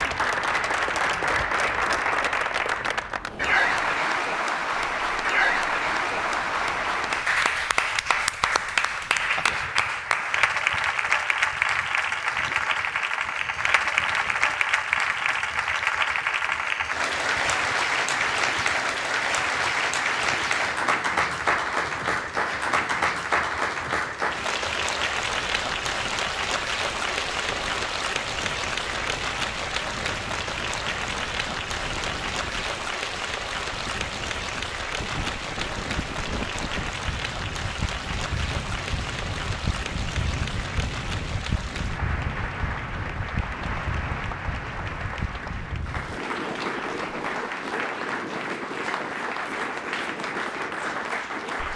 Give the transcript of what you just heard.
(no speech)